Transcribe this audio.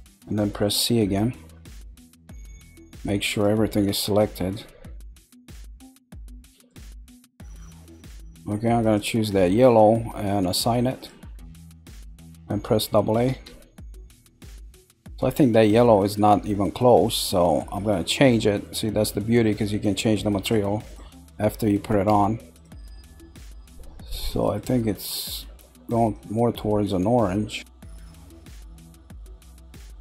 and then press C again. Make sure everything is selected. Okay, I'm gonna choose that yellow and assign it, and press AA. So I think that yellow is not even close, so I'm gonna change it. See, that's the beauty, because you can change the material after you put it on. So I think it's going more towards an orange.